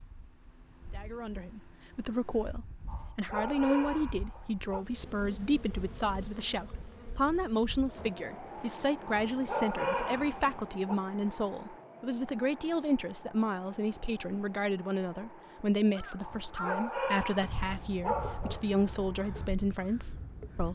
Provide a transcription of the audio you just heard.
stagger under him with the recoil, and hardly knowing what he did, he drove his spurs deep into its sides with a shout. Upon that motionless figure his sight gradually centred with every faculty of mind and soul. It was with a great deal of interest that Myles and his patron regarded one another when they met for the first time after that half year which the young soldier had spent in France.